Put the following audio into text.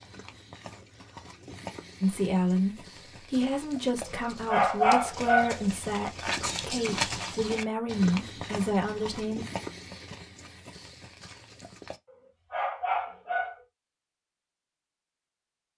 See, Alan, he hasn't just come out right square and said, "Kate, will you marry me?" as I understand.